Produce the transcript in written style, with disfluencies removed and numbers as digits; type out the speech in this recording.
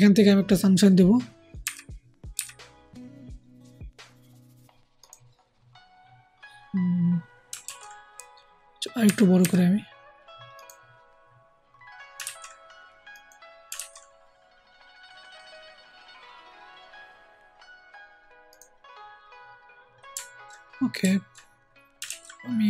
এখান থেকে আমি একটা ফাংশন দেব আর একটু বড় করে আমি ওকে আমি